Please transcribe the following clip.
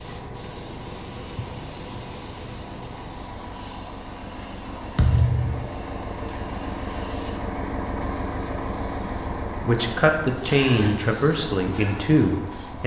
which cut the chain transversely in two